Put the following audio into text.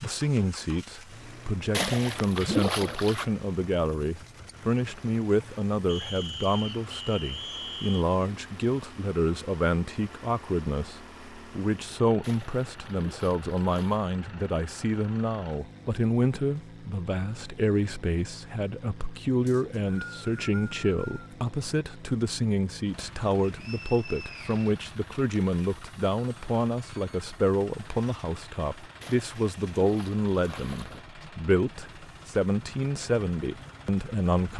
The singing seats, projecting from the central portion of the gallery, furnished me with another hebdomadal study in large gilt letters of antique awkwardness, which so impressed themselves on my mind that I see them now. But in winter, the vast airy space had a peculiar and searching chill. Opposite to the singing seats towered the pulpit, from which the clergyman looked down upon us like a sparrow upon the housetop. This was the Golden Legend, built 1770, and an